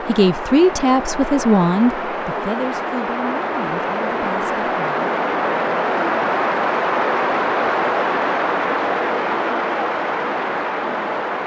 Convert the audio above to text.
He gave 3 taps with his wand. The feathers flew blindly and filled the basket all.